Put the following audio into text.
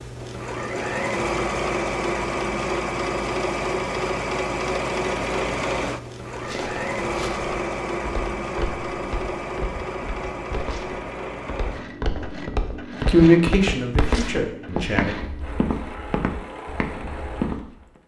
Communication of the future, chatting.